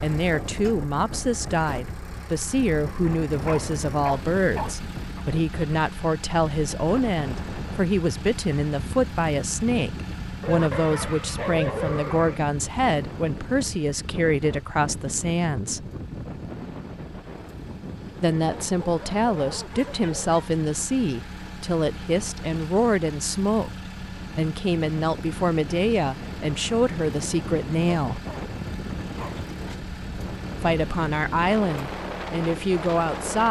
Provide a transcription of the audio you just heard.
and there too Mopsus died, the seer who knew the voices of all birds. But he could not foretell his own end, for he was bitten in the foot by a snake, one of those which sprang from the Gorgon's head when Perseus carried it across the sands. Then that simple Talus dipped himself in the sea, till it hissed and roared and smote, and came and knelt before Medea, and showed her the secret nail. Fight upon our island, and if you go outside,